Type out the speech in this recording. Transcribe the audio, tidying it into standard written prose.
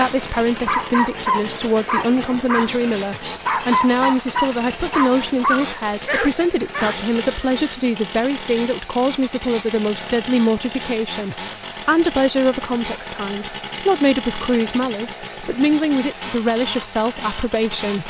About this parenthetic vindictiveness toward the uncomplimentary Miller, and now Mrs Tulliver had put the notion into his head, it presented itself to him as a pleasure to do the very thing that would cause Mr Tulliver the most deadly mortification, and a pleasure of a complex kind, not made up of crude malice, but mingling with it the relish of self-approbation.